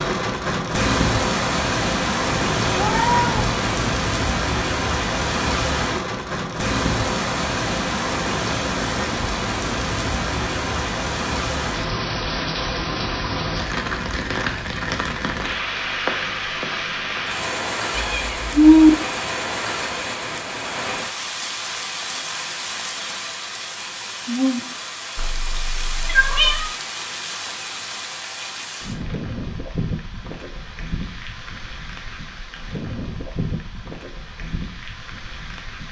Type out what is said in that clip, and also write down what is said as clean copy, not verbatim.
(no speech)